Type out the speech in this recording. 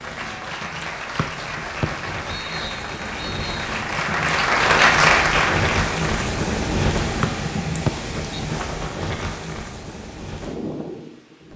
(no speech)